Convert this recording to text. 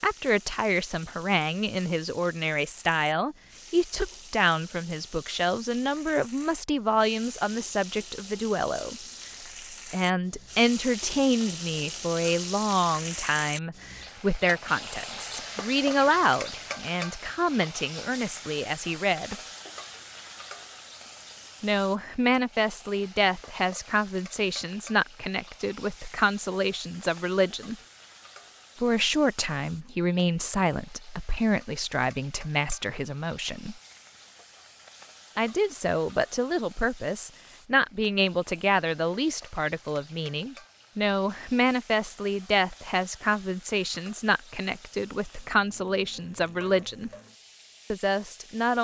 After a tiresome harangue in his ordinary style, he took down from his bookshelves a number of musty volumes on the subject of the duello, and entertained me for a long time with their contents, reading aloud and commenting earnestly as he read. No, manifestly death has compensations not connected with the consolations of religion. For a short time he remained silent, apparently striving to master his emotion. I did so, but to little purpose, not being able to gather the least particle of meaning. No, manifestly death has compensations not connected with the consolations of religion. Possessed not